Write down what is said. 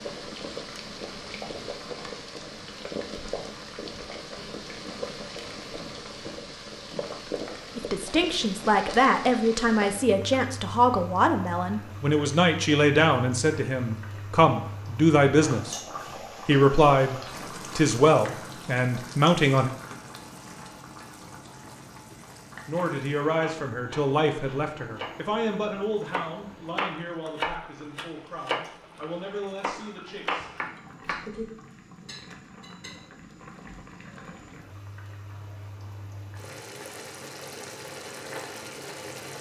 Distinctions like that every time I see a chance to hog a watermelon. When it was night, she lay down and said to him, "Come, do thy business." He replied, "'Tis well," and mounting on... Nor did he arise from her till life had left her. If I am but an old hound, lying here while the pack is in full cry, I will nevertheless see the chase.